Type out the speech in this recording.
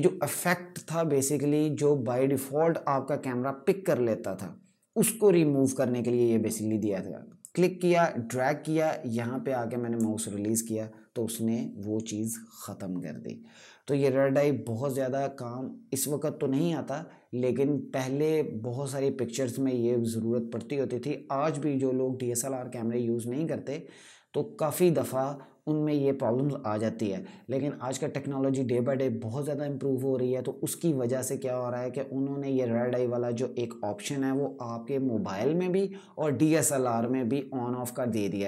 जो इफेक्ट था बेसिकली जो बाय डिफ़ॉल्ट आपका कैमरा पिक कर लेता था, उसको रिमूव करने के लिए ये बेसिकली दिया था। क्लिक किया, ड्रैग किया, यहाँ पे आके मैंने माउस रिलीज़ किया तो उसने वो चीज़ ख़त्म कर दी। तो ये रेड आई बहुत ज़्यादा काम इस वक्त तो नहीं आता, लेकिन पहले बहुत सारी पिक्चर्स में ये ज़रूरत पड़ती होती थी। आज भी जो लोग DSLR कैमरे यूज़ नहीं करते तो काफ़ी दफ़ा उनमें ये प्रॉब्लम्स आ जाती है, लेकिन आज का टेक्नोलॉजी डे बाय डे बहुत ज़्यादा इम्प्रूव हो रही है, तो उसकी वजह से क्या हो रहा है कि उन्होंने ये रेड आई वाला जो एक ऑप्शन है वो आपके मोबाइल में भी और DSLR में भी ऑन ऑफ कर दे दिया।